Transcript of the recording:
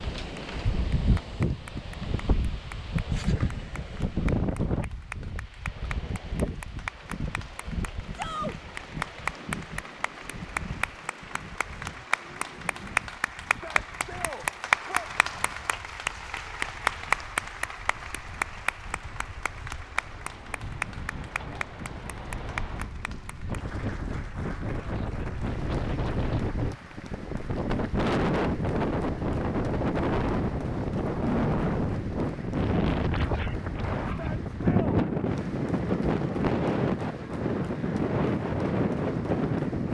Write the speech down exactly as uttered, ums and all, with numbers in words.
(no speech)